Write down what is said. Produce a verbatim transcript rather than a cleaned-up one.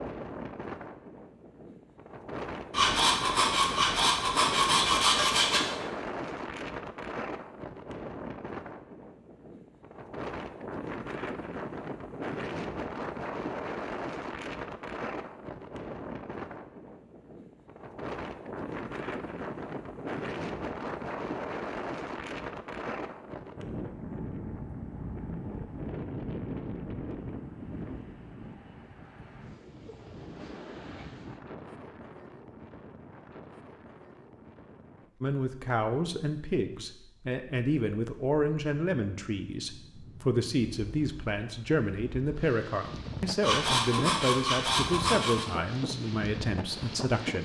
With cows and pigs, and even with orange and lemon trees, for the seeds of these plants germinate in the pericarp. Myself have been met by this obstacle several times in my attempts at seduction.